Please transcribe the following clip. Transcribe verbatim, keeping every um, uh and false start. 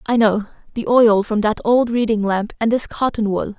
I know, the oil from that old reading lamp and this cotton wool.